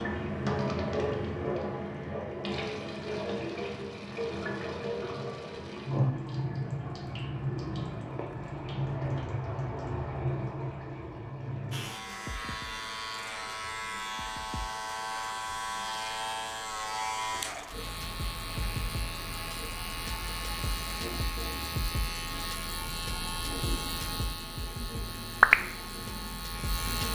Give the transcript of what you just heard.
(no speech)